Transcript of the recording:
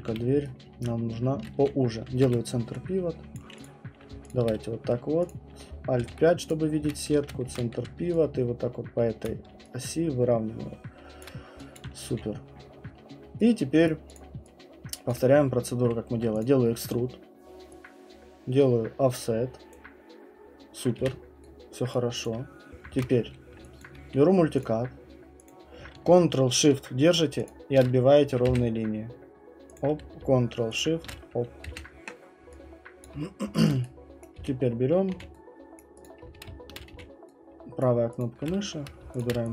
Дверь нам нужна поуже. Делаю центр-пивот. Давайте вот так вот. Alt-5, чтобы видеть сетку. Центр-пивот. И вот так вот по этой оси выравниваю. Супер. И теперь повторяем процедуру, как мы делаем. Делаю экструд. Делаю offset. Супер. Все хорошо. Теперь беру мультикат. Ctrl-Shift держите и отбиваете ровные линии. Оп, Ctrl-Shift, оп. Теперь берем правая кнопка мыши, выбираем